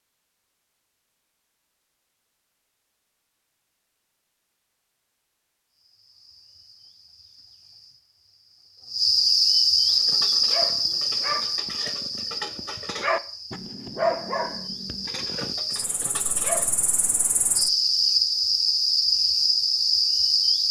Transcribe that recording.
(no speech)